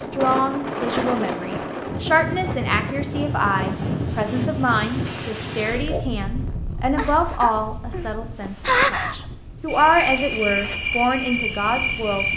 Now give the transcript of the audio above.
strong visual memory, sharpness and accuracy of eye, presence of mind, dexterity of hand, and above all, a subtle sense of touch, who are, as it were, born into God's world